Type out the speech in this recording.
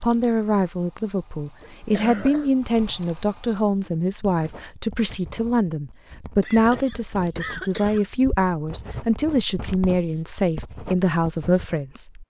upon their arrival at Liverpool, it had been the intention of Dr. Holmes and his wife to proceed to London, but now they decided to delay a few hours until they should see Marian safe in the house of her friends.